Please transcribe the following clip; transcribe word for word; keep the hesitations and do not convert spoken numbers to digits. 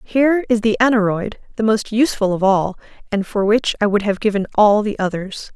Here is the aneroid, the most useful of all, and for which I would have given all the others.